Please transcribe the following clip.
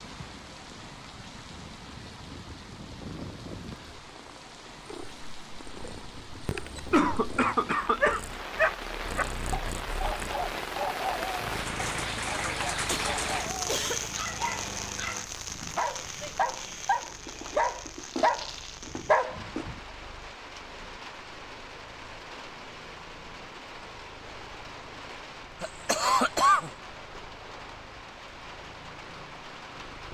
(no speech)